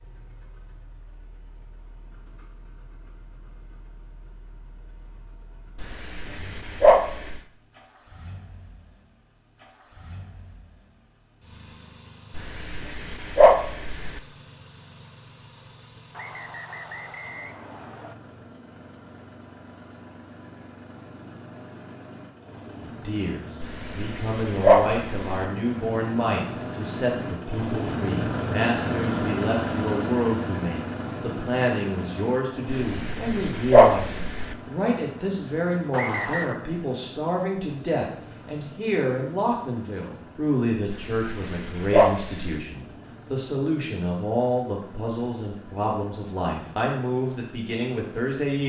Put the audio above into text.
Dears, we come in the right of our newborn might to set the people free. Masters, we left you a world to make. The planning was yours to do, and we realize it. Right at this very moment, there are people starving to death, and here in Lockmanville. Truly, the church was a great institution, the solution of all the puzzles and problems of life. I move that beginning with Thursday evening,